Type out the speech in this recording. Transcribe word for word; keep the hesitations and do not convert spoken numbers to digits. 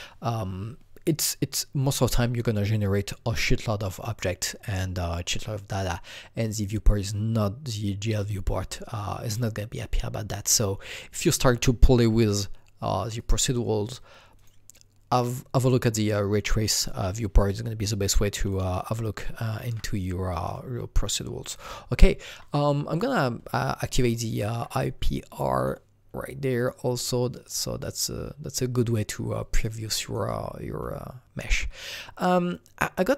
um, it's it's most of the time you're gonna generate a shitload of objects and uh, a shitload of data, and the viewport is not the G L viewport. Uh, is not gonna be happy about that. So if you start to play with uh, the procedurals, have, have a look at the uh, ray trace uh, viewport. Is going to be the best way to uh, have a look uh, into your, uh, your procedurals. Okay, um, I'm gonna uh, activate the uh, I P R right there also, so that's a, that's a good way to uh, preview your uh, your uh, mesh. Um, I, I got